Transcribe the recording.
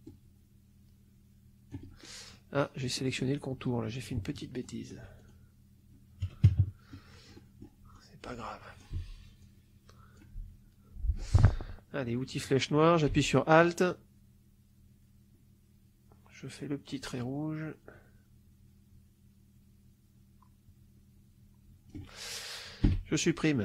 Ah, j'ai sélectionné le contour, là, j'ai fait une petite bêtise. C'est pas grave. Allez, outil flèche noire, j'appuie sur Alt. Je fais le petit trait rouge. Je supprime.